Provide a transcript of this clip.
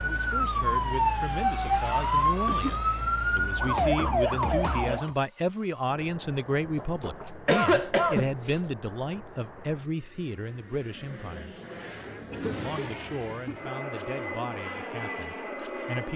It was first heard with tremendous applause in New Orleans. It was received with enthusiasm by every audience in the Great Republic, and it had been the delight of every theater in the British Empire. They rode along the shore and found the dead body of the captain, and